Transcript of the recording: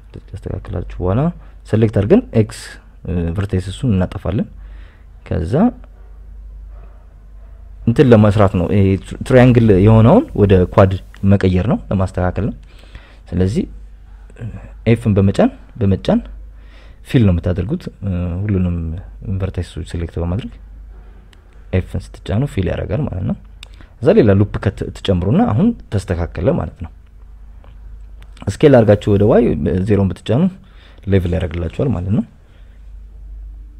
ተስተካክላችሁ በኋላ ሴሌክት አድርገን ኤክስ ቨርቴክሱን እናጠፋለን ከዛ እንትን ለመስራት ነው ይሄ ትራያንግል የሆነውን ወደ ኳድ መቀየር ነው ለማስተካከል ነው ስለዚህ ኤፍን በመጫን ፊል ነው የምታደርጉት ሁሉንም ቨርቴክሶች ሴሌክት በማድረግ ኤፍን ስትጫኑ ፊል ያደርጋል ማለት ነው እዛ ሌላ ሉፕ ከት ተጨምሩና አሁን ተስተካከለ ማለት ነው ስኬል አድርጋችሁ ወደ ዋይ 0 ብትጫኑ ሌቭል ያደርግላችኋል ማለት ነው